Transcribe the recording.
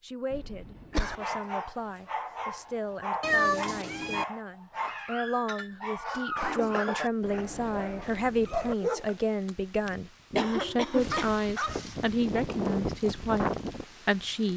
She waited, as for some reply. The still and cloudy night gave none. Ere long, with deep-drawn trembling sigh, her heavy plaint again begun. In the shepherd's eyes had he recognized his wife, and she